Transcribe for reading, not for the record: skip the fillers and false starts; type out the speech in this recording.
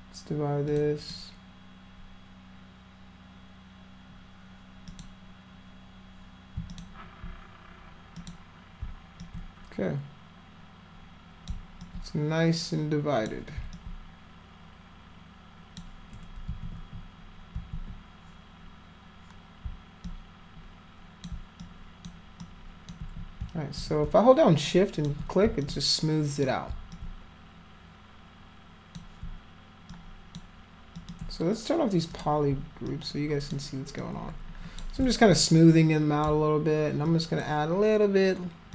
Let's divide this. Okay. It's nice and divided. Alright, so if I hold down Shift and click, it just smooths it out. So let's turn off these poly groups so you guys can see what's going on. So I'm just kind of smoothing them out a little bit, and I'm just going to add a little bit